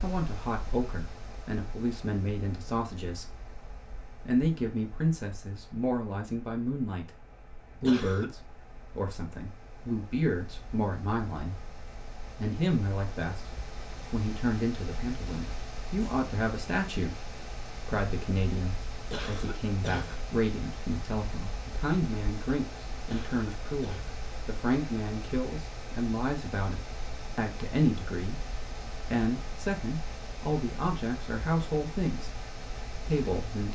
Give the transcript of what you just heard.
I want a hot poker, and a policeman made into sausages. And they give me princesses moralizing by moonlight. Bluebirds, or something. Bluebeards, more in my line. And him I like best, when he turned into the pantaloon. You ought to have a statue, cried the Canadian, as he came back radiant from the telephone. The kind man drinks and turns cruel. The frank man kills and lies about it, to any degree. And, second, all the objects are household things. Tables and